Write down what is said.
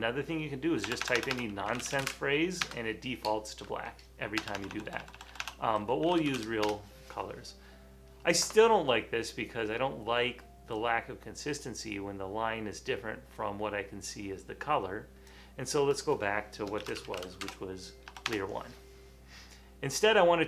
Another thing you can do is just type any nonsense phrase and it defaults to black every time you do that. But we'll use real colors. I still don't like this because I don't like the lack of consistency when the line is different from what I can see as the color. And so let's go back to what this was, which was layer 1. Instead, I want to